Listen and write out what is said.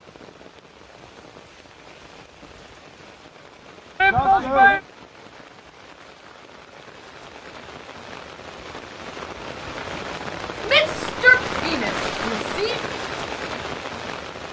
Mr. Penis, you see?